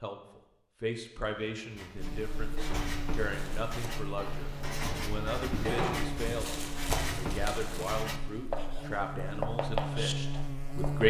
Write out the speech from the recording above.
helpful. Faced privation with indifference, caring nothing for luxury. And when other provisions failed, they gathered wild fruit, trapped animals, and fished. With great